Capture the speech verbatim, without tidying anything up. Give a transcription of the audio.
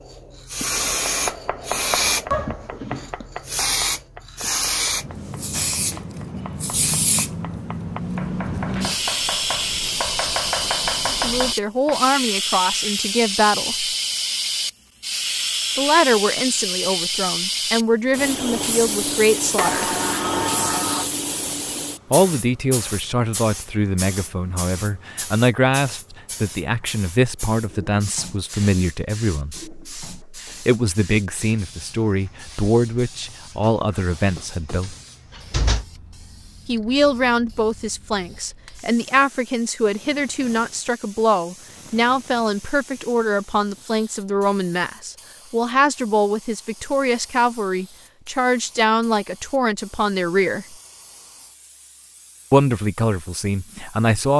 Moved their whole army across and to give battle. The latter were instantly overthrown, and were driven from the field with great slaughter. All the details were shouted out through the megaphone, however, and I grasped that the action of this part of the dance was familiar to everyone. It was the big scene of the story, toward which all other events had built. He wheeled round both his flanks, and the Africans who had hitherto not struck a blow, now fell in perfect order upon the flanks of the Roman mass, while Hasdrubal with his victorious cavalry charged down like a torrent upon their rear. Wonderfully colourful scene, and I saw